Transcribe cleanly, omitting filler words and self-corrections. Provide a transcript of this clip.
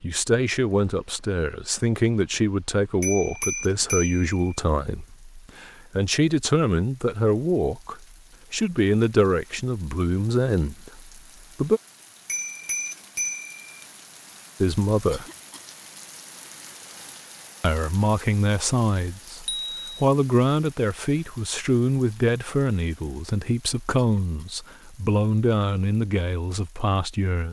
Eustacia went upstairs, thinking that she would take a walk at this her usual time, and she determined that her walk should be in the direction of Bloom's End. His mother, marking their sides, while the ground at their feet was strewn with dead fir needles and heaps of cones blown down in the gales of past years.